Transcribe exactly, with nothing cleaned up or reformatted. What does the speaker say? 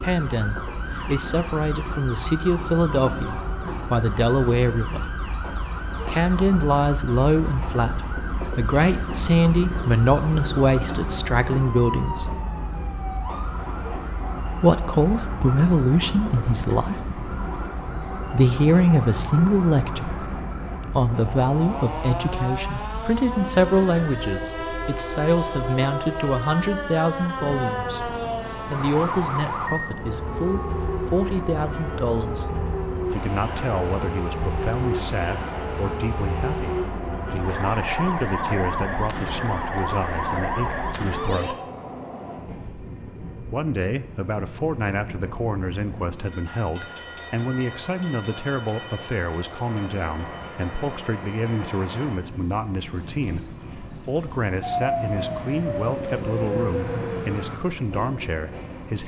Camden is separated from the city of Philadelphia by the Delaware River. Camden lies low and flat, a great sandy, monotonous waste of straggling buildings. What caused the revolution in his life? The hearing of a single lecture on the value of education. Printed in several languages, its sales have mounted to one hundred thousand volumes, and the author's net profit is full forty thousand dollars. He could not tell whether he was profoundly sad or deeply happy, but he was not ashamed of the tears that brought the smart to his eyes and the ache to his throat. One day, about a fortnight after the coroner's inquest had been held, and when the excitement of the terrible affair was calming down, and Polk Street beginning to resume its monotonous routine, old Grannis sat in his clean, well-kept little room, in his cushioned armchair, his